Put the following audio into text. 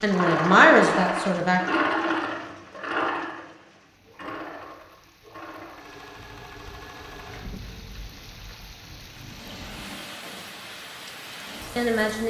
and admires that sort of acting. And imagine